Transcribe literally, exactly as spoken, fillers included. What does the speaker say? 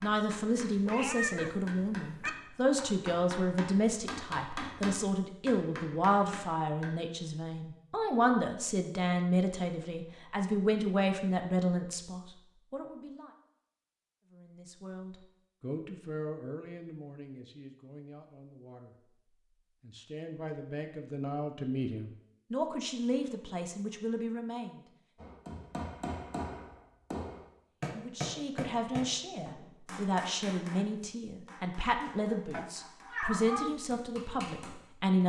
Neither Felicity nor Cecily could have warned them. Those two girls were of a domestic type that assorted ill with the wildfire in nature's vein. I wonder, said Dan meditatively, as we went away from that redolent spot, what it would be like in this world. Go to Pharaoh early in the morning as he is going out on the water, and stand by the bank of the Nile to meet him. Nor could she leave the place in which Willoughby remained, in which she could have no share, without shedding many tears, and patent leather boots, presented himself to the public, and in